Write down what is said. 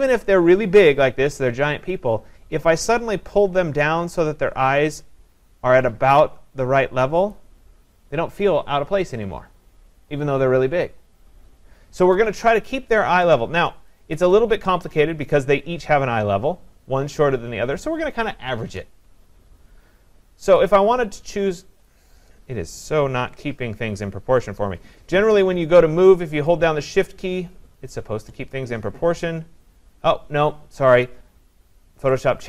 even if they're really big like this, they're giant people, if I suddenly pulled them down so that their eyes are at about the right level, they don't feel out of place anymore, even though they're really big. So we're going to try to keep their eye level. Now, it's a little bit complicated because they each have an eye level, one shorter than the other, so we're going to kind of average it. So if I wanted to choose, it is so not keeping things in proportion for me. Generally, when you go to move, if you hold down the Shift key, it's supposed to keep things in proportion. Oh, no, sorry. Photoshop